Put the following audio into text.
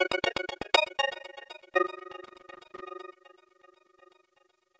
(no speech)